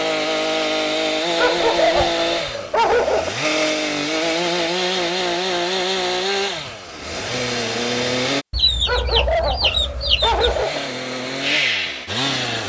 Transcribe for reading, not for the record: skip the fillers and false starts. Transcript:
(no speech)